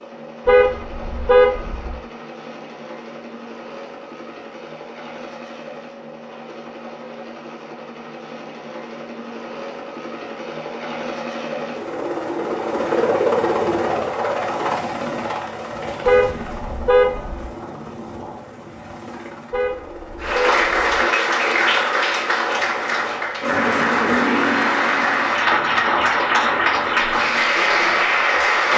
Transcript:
(no speech)